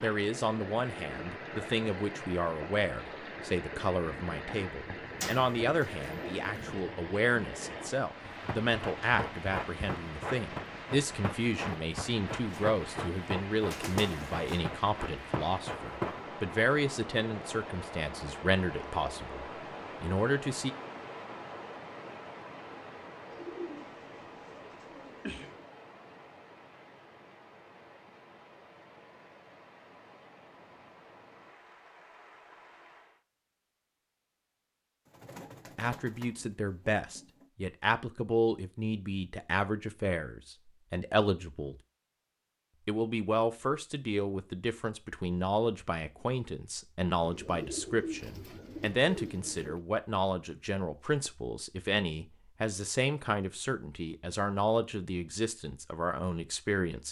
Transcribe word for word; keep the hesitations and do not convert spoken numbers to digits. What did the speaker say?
There is, on the one hand, the thing of which we are aware, say the color of my table, and on the other hand, the actual awareness itself, the mental act of apprehending the thing. This confusion may seem too gross to have been really committed by any competent philosopher, but various attendant circumstances rendered it possible. In order to see... attributes at their best, yet applicable if need be to average affairs, and eligible. It will be well first to deal with the difference between knowledge by acquaintance and knowledge by description, and then to consider what knowledge of general principles, if any, has the same kind of certainty as our knowledge of the existence of our own experience.